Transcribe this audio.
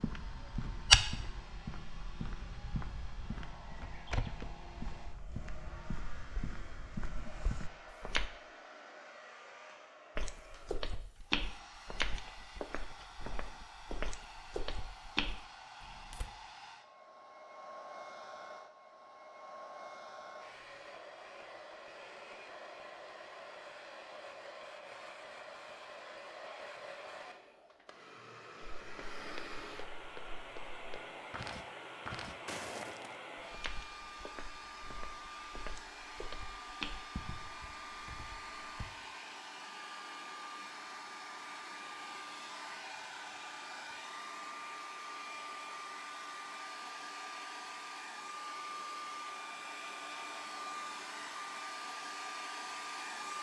(no speech)